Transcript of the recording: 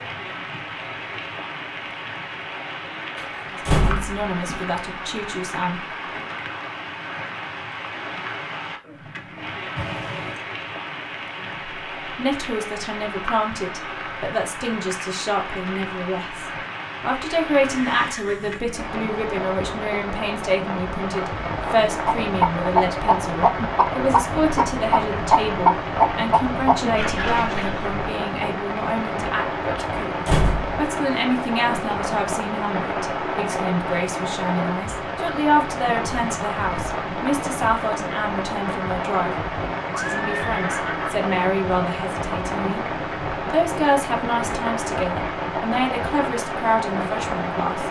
It's synonymous with that of choo-choo-san. Nettles that are never planted, but that sting just as sharply nevertheless. After decorating the actor with a bit of blue ribbon on which Miriam painstakingly printed "First Premium" with a lead pencil, he was escorted to the head of the table and congratulated roundly upon being able not only to act but to cook. "Better than anything else now that I've seen Hamlet," exclaimed Grace with shining eyes. Shortly after their return to the house, Mr. Southard and Anne returned from their drive. "'Tisn't me friends," said Mary rather hesitatingly. "Those girls have nice times together, and they are the cleverest crowd in the freshman class.